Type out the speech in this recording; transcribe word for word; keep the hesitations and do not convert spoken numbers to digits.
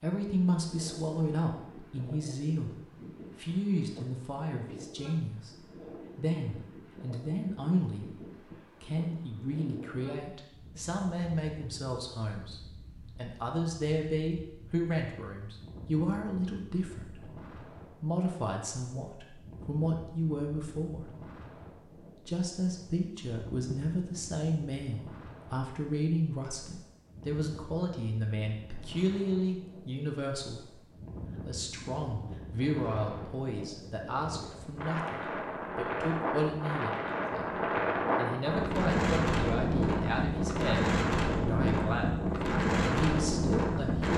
Everything must be swallowed up in his zeal, fused in the fire of his genius. Then, and then only, can he really create. Some men make themselves homes, and others there be who rent rooms. You are a little different, modified somewhat from what you were before. Just as Beecher was never the same man after reading Ruskin, there was a quality in the man peculiarly universal, a strong, virile poise that asked for nothing but took what it needed, and he never quite got the idea out of his head, and I am glad, and he was still a